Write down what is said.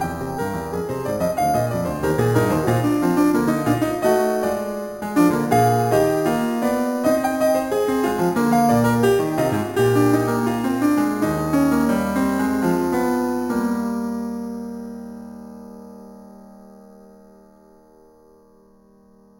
(no speech)